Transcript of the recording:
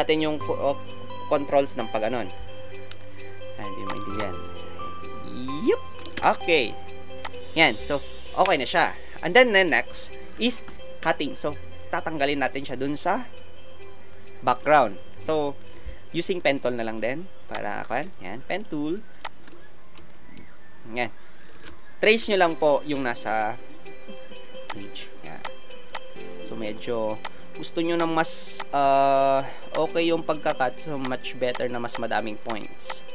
natin yung controls ng pag-anon. Hindi maintindihan. Yup. Okay. Yan. So, okay na siya. And then, next is cutting. So, tatanggalin natin siya dun sa background. So, using pen tool na lang din. Para, yan. Pen tool. Yan. Trace nyo lang po yung nasa page. Yan. So, medyo gusto nyo na mas okay yung pagkakat. So, much better na mas madaming points.